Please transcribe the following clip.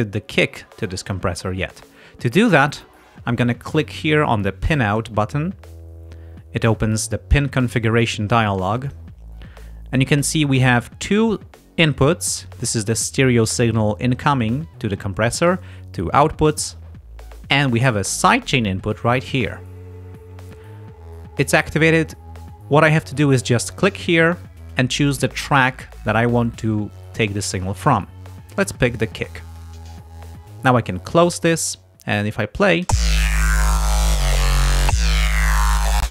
the kick to this compressor yet. To do that, I'm going to click here on the pinout button. It opens the pin configuration dialog. And you can see we have two inputs. This is the stereo signal incoming to the compressor, two outputs, and we have a sidechain input right here. It's activated. What I have to do is just click here and choose the track that I want to take the signal from. Let's pick the kick. Now I can close this, and if I play,